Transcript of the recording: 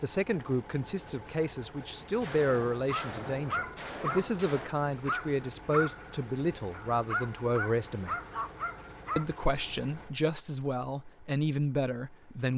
The second group consists of cases which still bear a relation to danger, but this is of a kind which we are disposed to belittle rather than to overestimate. The question just as well and even better than